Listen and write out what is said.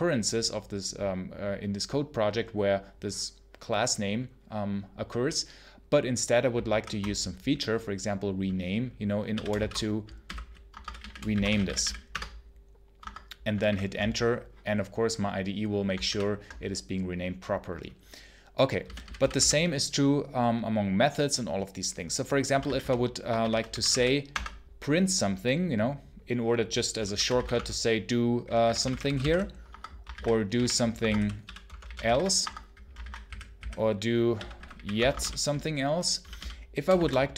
occurrences of this in this code project where this class name occurs, but instead I would like to use some feature, for example, rename, in order to rename this. And then hit enter, and of course my IDE will make sure it is being renamed properly. Okay, but the same is true among methods and all of these things. So for example, if I would like to say print something, in order just as a shortcut to say do something here, or do something else, or do yet something else. If I would like